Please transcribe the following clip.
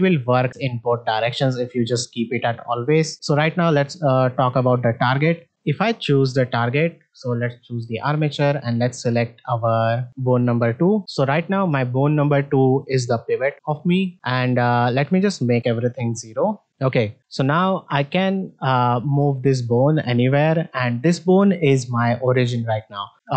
will work in both directions if you just keep it at always. So right now let's talk about the target. If I choose the target, so let's choose the armature and let's select our bone number 2. So right now my bone number 2 is the pivot of me, and let me just make everything 0. Okay, so now I can move this bone anywhere, and this bone is my origin right now.